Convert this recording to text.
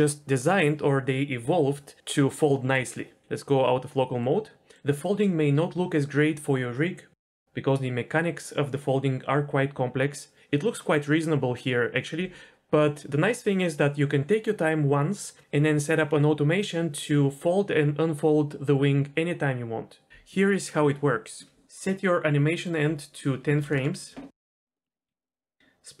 just designed or they evolved to fold nicely. Let's go out of local mode. The folding may not look as great for your rig because the mechanics of the folding are quite complex. It looks quite reasonable here actually, but the nice thing is that you can take your time once and then set up an automation to fold and unfold the wing anytime you want. Here is how it works. Set your animation end to 10 frames. Split